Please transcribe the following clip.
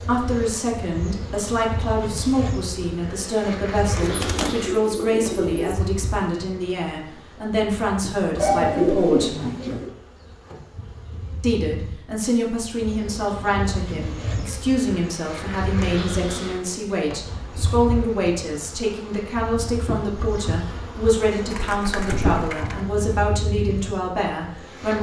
After a second, a slight cloud of smoke was seen at the stern of the vessel, which rose gracefully as it expanded in the air, and then Franz heard a slight report. Seated, and Signor Pastrini himself ran to him, excusing himself for having made His Excellency wait, scolding the waiters, taking the candlestick from the porter, who was ready to pounce on the traveller, and was about to lead him to Albert,